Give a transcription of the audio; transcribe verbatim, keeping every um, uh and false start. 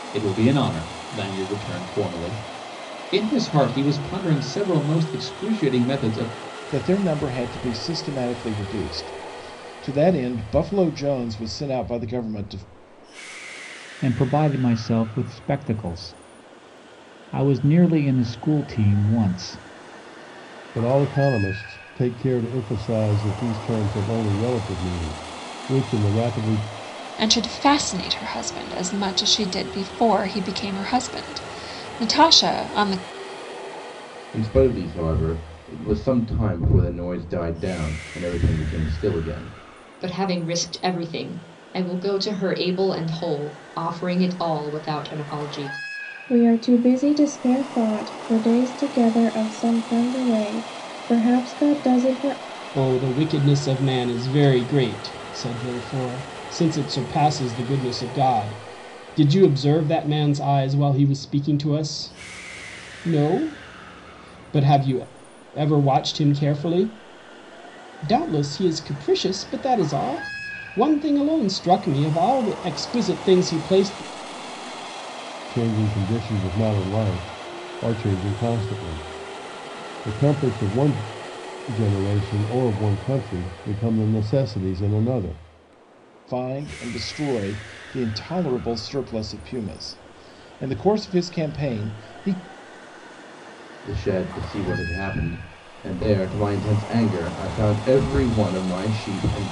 It will be an honor, Lanyard returned formally. In his heart he was pondering several most excruciating methods of... that their number had to be systematically reduced. To that end, Buffalo Jones was sent out by the government to... and provided myself with spectacles. I was nearly in the school team once. But all economists take care to emphasize that these terms have only relative meaning, which in the rapidly... and should fascinate her husband as much as she did before he became her husband. Natasha, on the... In spite of these, however, it was some time before the noise died down and everything became still again. But having risked everything, I will go to her able and whole, offering it all without an apology. We are too busy to spare thought for days together of some friendly way. Perhaps God does it for... Oh, the wickedness of man is very great, said Villefort, since it surpasses the goodness of God. Did you observe that man's eyes while he was speaking to us? No? But have you ever watched him carefully? Doubtless he is capricious, but that is all. One thing alone struck me of all the exquisite things he placed... Changing conditions of modern life are changing constantly. The comforts of one generation or of one country become the necessities in another. Find and destroy the intolerable surplus of pumas. In the course of his campaign, he... the shed to see what had happened, and there, to my intense anger, I found every one of my sheep and